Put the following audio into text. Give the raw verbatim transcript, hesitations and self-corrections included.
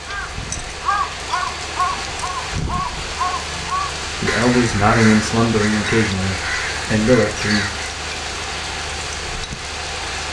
The elders nodding and slumbering occasionally, and Lilith dreaming.